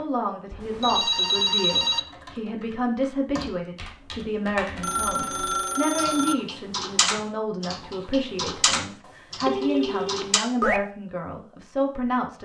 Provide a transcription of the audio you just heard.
so long that he had lost a good deal. He had become dishabituated to the American tone. Never indeed, since he had grown old enough to appreciate things, had he encountered a young American girl of so pronounced